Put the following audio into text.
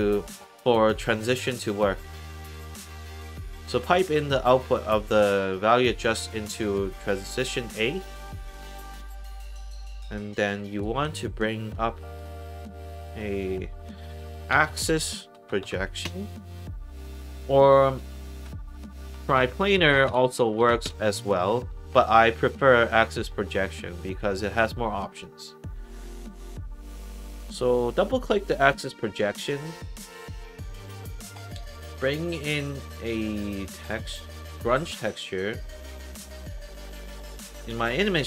for transition to work. So pipe in the output of the value adjust into transition A. And then you want to bring up a axis projection, or triplanar also works as well, but I prefer axis projection because it has more options. So double click the axis projection, bring in a grunge texture. In my image